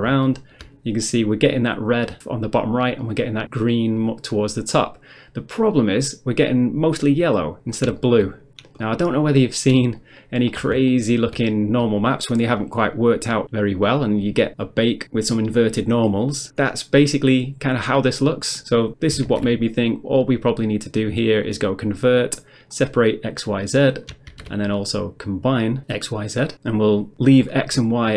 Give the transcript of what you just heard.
around, you can see we're getting that red on the bottom right and we're getting that green towards the top. The problem is we're getting mostly yellow instead of blue. Now I don't know whether you've seen any crazy looking normal maps when they haven't quite worked out very well and you get a bake with some inverted normals. That's basically kind of how this looks. So this is what made me think all we probably need to do here is go convert, separate X, Y, Z, and then also combine X, Y, Z, and we'll leave X and Y